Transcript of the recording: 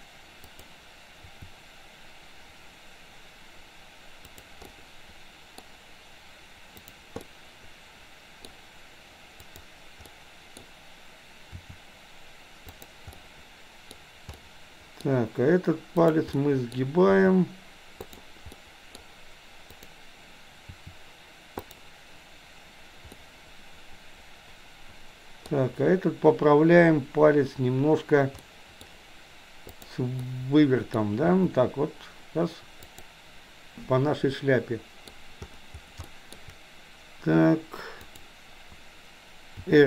Так, а этот палец мы сгибаем. Так, а этот поправляем палец немножко с вывертом, да? Ну так вот, раз, по нашей шляпе. Так.